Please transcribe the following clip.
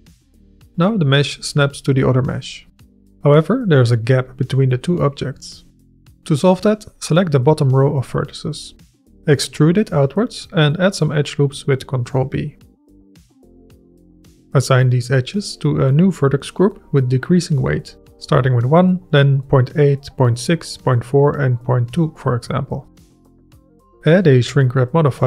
Now the mesh snaps to the other mesh. However, there is a gap between the two objects. To solve that, select the bottom row of vertices. Extrude it outwards and add some edge loops with Ctrl B. Assign these edges to a new vertex group with decreasing weight, starting with 1, then 0.8, 0.6, 0.4 and 0.2 for example. Add a shrink wrap modifier